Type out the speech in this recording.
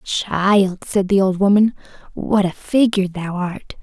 "Child," said the old woman, "what a figure thou art!